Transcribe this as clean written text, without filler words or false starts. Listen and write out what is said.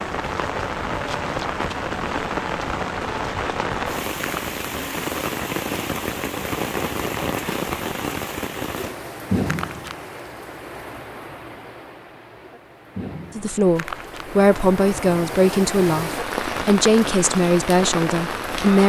To the floor, whereupon both girls broke into a laugh, and Jane kissed Mary's bare shoulder, and Mary